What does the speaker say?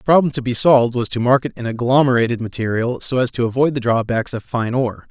The problem to be solved was to market an agglomerated material so as to avoid the drawbacks of fine ore.